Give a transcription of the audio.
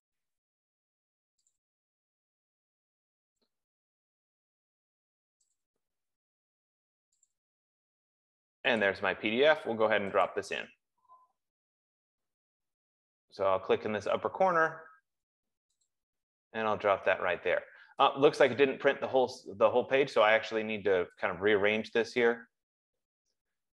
And there's my PDF. We'll go ahead and drop this in. So I'll click in this upper corner and I'll drop that right there. Looks like it didn't print the whole page, so I actually need to kind of rearrange this here.